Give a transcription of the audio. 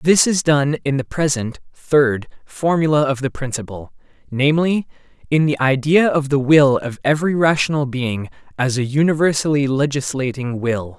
This is done in the present, third, formula of the principle, namely, in the idea of the will of every rational being as a universally legislating will.